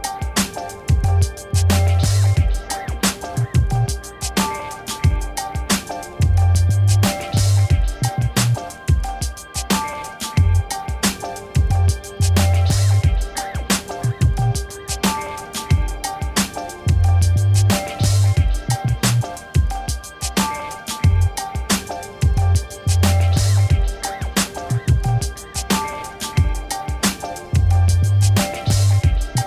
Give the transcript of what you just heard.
(no speech)